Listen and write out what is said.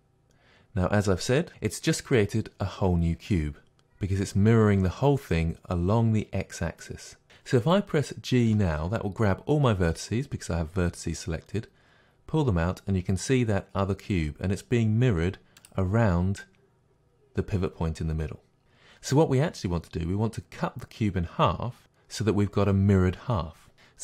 Now, as I've said, it's just created a whole new cube because it's mirroring the whole thing along the x-axis. So if I press G now, that will grab all my vertices because I have vertices selected, pull them out, and you can see that other cube, and it's being mirrored around the pivot point in the middle. So what we actually want to do, we want to cut the cube in half so that we've got a mirrored half.